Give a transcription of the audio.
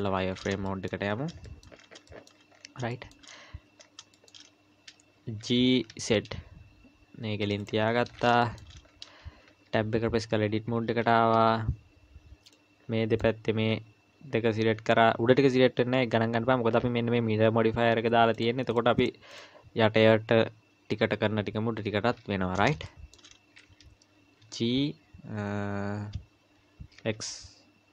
wireframe mode එකට යමු. right gz මේක ලින් තියාගත්තා. tab එක press කරලා edit mode එකට ආවා. මේ දෙපැත්තේ මේ දෙක select කරා. උඩ ටික select වෙන්නේ නැහැ ගණන් ගන්න බෑ. මොකද අපි මෙන්න මේ mirror modifier එක දාලා තියෙන්නේ. එතකොට අපි යටයට ටිකට කරන ටික මුඩ ටිකටත් වෙනවා. right g x